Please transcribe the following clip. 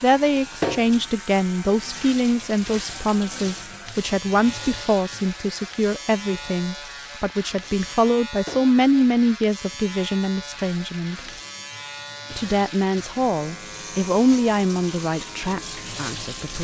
There they exchanged again those feelings and those promises which had once before seemed to secure everything, but which had been followed by so many years of division and estrangement. "To Dead Man's Hall, if only I am on the right track," answered the